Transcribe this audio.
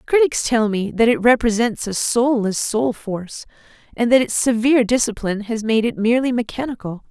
Critics tell me that it represents a soulless soul force, and that its severe discipline has made it merely mechanical.